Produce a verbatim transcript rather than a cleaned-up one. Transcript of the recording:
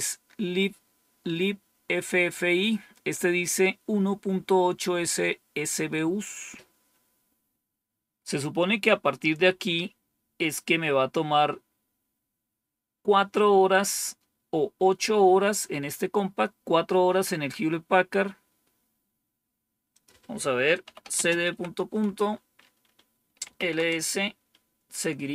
Lib, libffi, este dice uno punto ocho S S B U S. Se supone que a partir de aquí es que me va a tomar cuatro horas o ocho horas en este compact, cuatro horas en el Hewlett Packard. Vamos a ver, cd punto punto ls seguiría